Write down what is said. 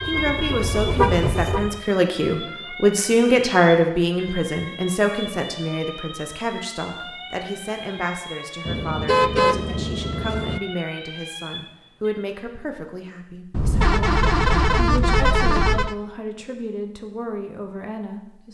King Grumpy was so convinced that Prince Curlicue would soon get tired of being in prison and so consent to marry the Princess Cabbage Stalk that he sent ambassadors to her father proposing that she should come and be married to his son, who would make her perfectly happy. Which Edson had attributed to worry over Anna.